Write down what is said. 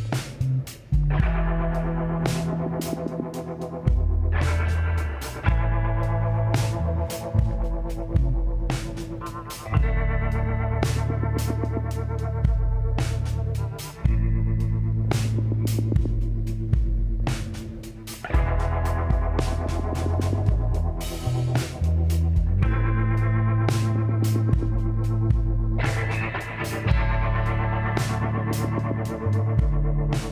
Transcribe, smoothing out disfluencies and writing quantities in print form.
(no speech)